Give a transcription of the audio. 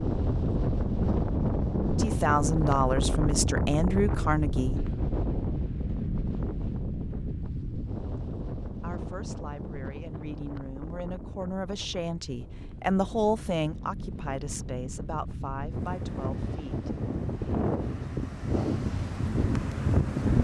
$50,000 from Mr. Andrew Carnegie. Our first library and reading room were in a corner of a shanty, and the whole thing occupied a space about 5 by 12 feet.